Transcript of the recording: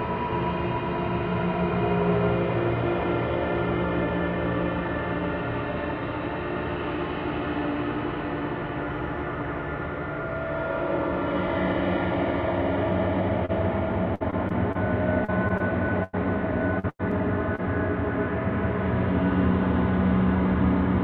(no speech)